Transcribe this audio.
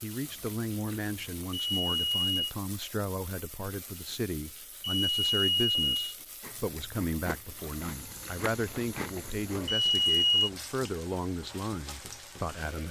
He reached the Langmore mansion once more to find that Thomas Strello had departed for the city on necessary business, but was coming back before night. I rather think it will pay to investigate a little further along this line, thought Adam.